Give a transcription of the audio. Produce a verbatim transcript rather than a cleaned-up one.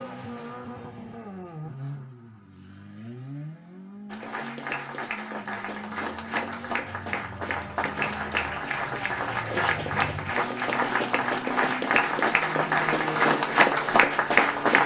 (no speech)